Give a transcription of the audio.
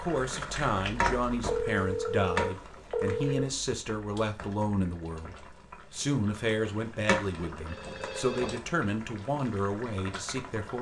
course of time, Johnny's parents died, and he and his sister were left alone in the world. Soon affairs went badly with them, so they determined to wander away to seek their fortune.